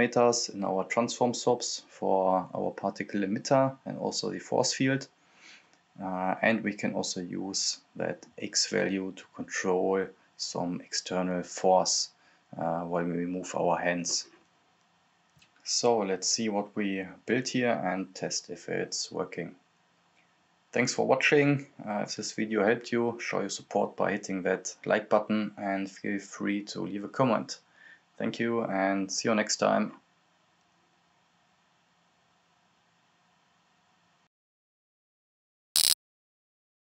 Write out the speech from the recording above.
parameters in our transform swaps for our particle emitter and also the force field. And we can also use that X value to control some external force when we move our hands. So let's see what we built here and test if it's working. Thanks for watching. If this video helped you, show your support by hitting that like button and feel free to leave a comment. Thank you and see you next time.